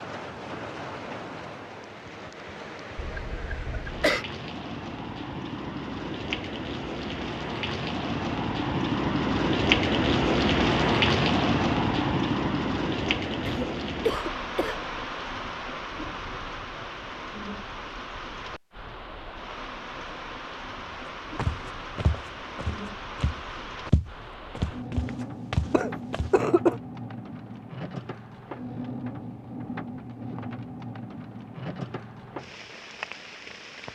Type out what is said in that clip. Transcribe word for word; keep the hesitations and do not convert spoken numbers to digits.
(no speech)